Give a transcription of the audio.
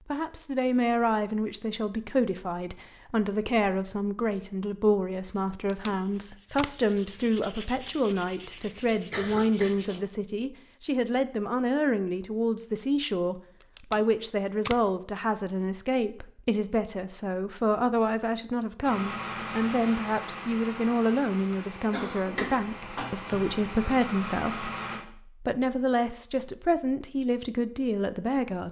Perhaps the day may arrive in which they shall be codified, under the care of some great and laborious master of hounds. Accustomed through a perpetual night to thread the windings of the city, she had led them unerringly towards the seashore, by which they had resolved to hazard an escape. It is better so, for otherwise I should not have come, and then perhaps you would have been all alone in your discomfiture at the bank, for which he had prepared himself. But nevertheless, just at present, he lived a good deal at the Bear Garden.